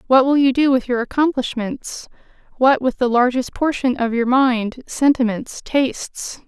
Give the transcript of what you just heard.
What will you do with your accomplishments? What with the largest portion of your mind, sentiments, tastes?